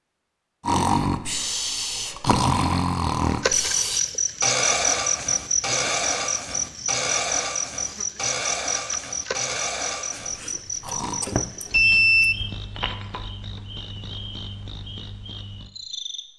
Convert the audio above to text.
(no speech)